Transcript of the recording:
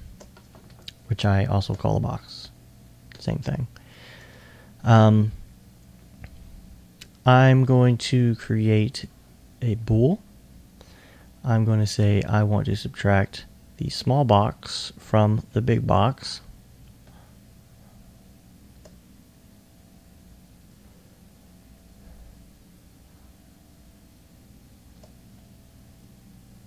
which I also call a box. Same thing. I'm going to create a bool. I'm going to say I want to subtract the small box from the big box.